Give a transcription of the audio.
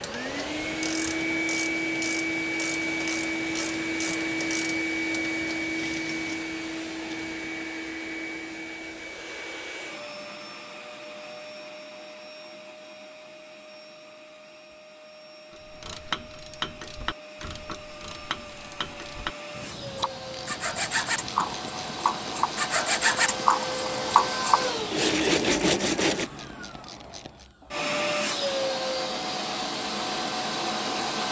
(no speech)